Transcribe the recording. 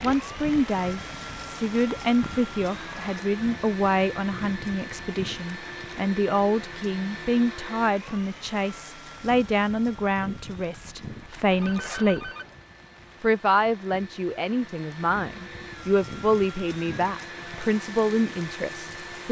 One spring day, Sigurd and Frithiof had ridden away on a hunting expedition, and the old king, being tired from the chase, lay down on the ground to rest, feigning sleep. "For if I have lent you anything of mine, you have fully paid me back, principal and interest,"